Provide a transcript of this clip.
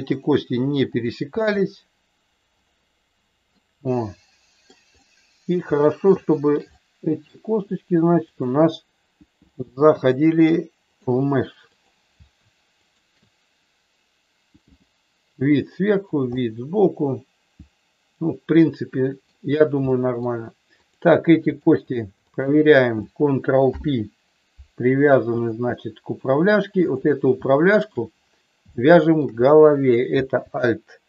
эти кости не пересекались. О. И хорошо, чтобы эти косточки, значит, у нас заходили в меш. Вид сверху, вид сбоку. Ну, в принципе, я думаю, нормально. Так, эти кости проверяем. Ctrl-P привязаны, значит, к управляшке. Вот эту управляшку вяжем к голове. Это Alt.